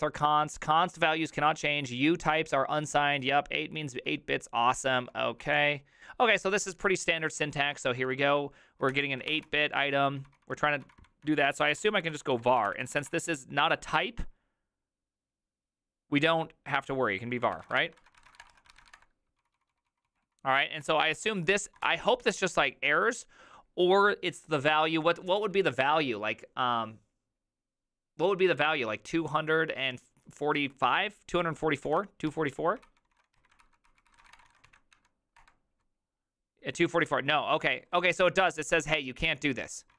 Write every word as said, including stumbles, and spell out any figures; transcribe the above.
They're const. Const values cannot change. U types are unsigned. Yep, eight means eight bits. Awesome. Okay. Okay, so this is pretty standard syntax. So here we go. We're getting an eight bit item. We're trying to do that. So I assume I can just go var. And since this is not a type, we don't have to worry. It can be var, right? All right, and so I assume this, I hope this just like errors, or it's the value. What what would be the value? Like, um, what would be the value? Like two hundred forty-five, two hundred forty-four, two forty-four? Yeah, two forty-four. No, okay. Okay, so it does. It says, hey, you can't do this.